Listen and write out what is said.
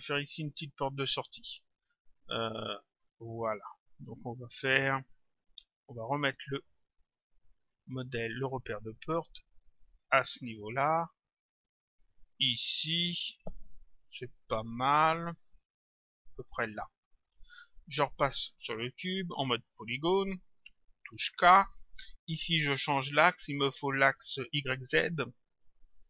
faire ici une petite porte de sortie. Voilà. Donc on va remettre le modèle, le repère de porte à ce niveau-là. Ici, c'est pas mal. À peu près là. Je repasse sur le cube en mode polygone. Touche K. Ici, je change l'axe. Il me faut l'axe YZ.